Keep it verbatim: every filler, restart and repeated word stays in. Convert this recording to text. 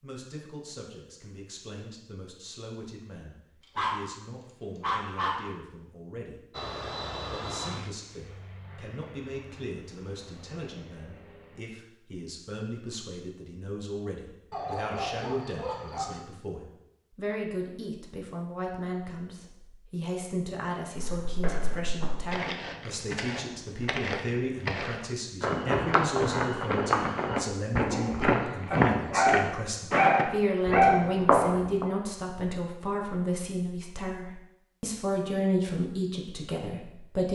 The most difficult subjects can be explained to the most slow-witted man if he has not formed any idea of them already. But the simplest thing cannot be made clear to the most intelligent man if he is firmly persuaded that he knows already, without a shadow of doubt what is laid before him. Very good, eat before white man comes, he hastened to add as he saw King's expression of terror. Thus they teach it to the people in theory and in practice, using every resource of authority, solemnity, pomp and violence to impress them. Fear lent him wings, and he did not stop until far from the scene of his terror. These four journeyed from Egypt together,